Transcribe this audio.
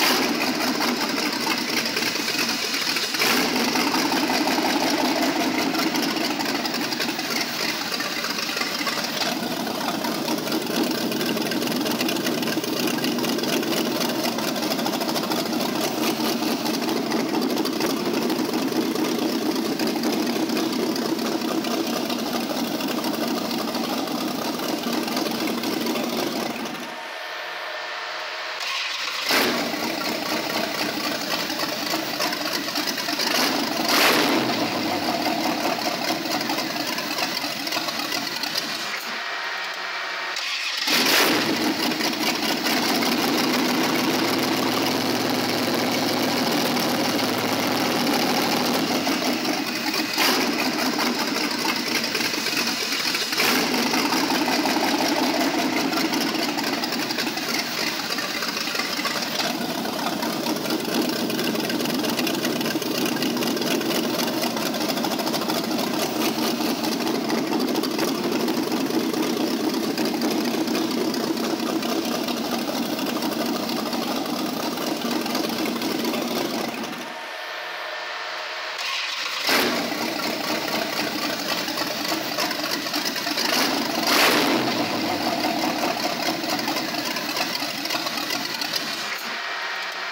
(no speech)